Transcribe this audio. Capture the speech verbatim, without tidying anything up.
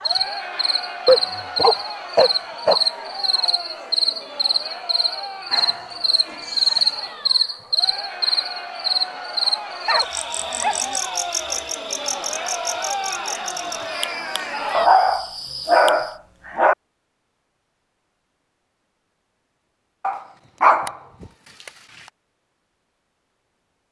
(no speech)